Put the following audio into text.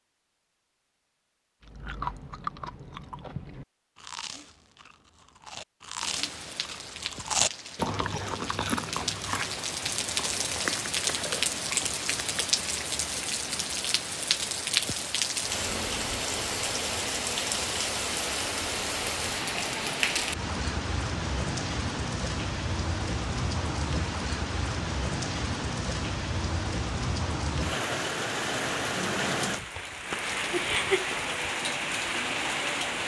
(no speech)